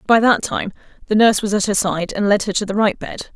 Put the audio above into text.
By that time, the nurse was at her side and led her to the right bed.